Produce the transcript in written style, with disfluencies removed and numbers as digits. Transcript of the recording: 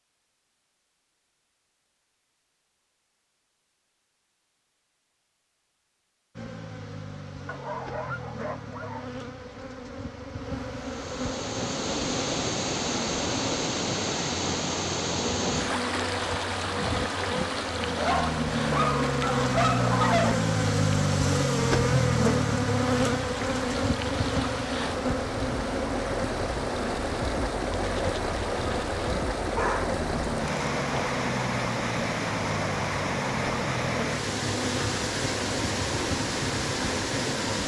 (no speech)